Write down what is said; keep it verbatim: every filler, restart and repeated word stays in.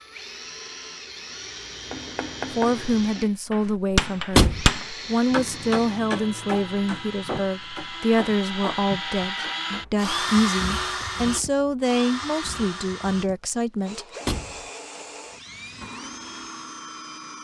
four of whom had been sold away from her. One was still held in slavery in Petersburg. The others were all dead. Death easy. And so they mostly do under excitement.